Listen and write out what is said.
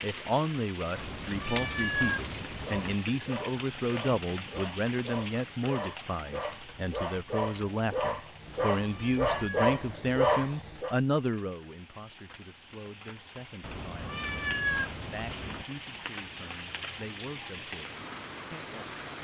If on they rushed, repulse repeated, an indecent overthrow doubled would render them yet more despised, and to their foes a laughter. For in view stood rank of seraphim, another row in posture to displode their second triumph. Back defeated to return, they worse of course, can't help it.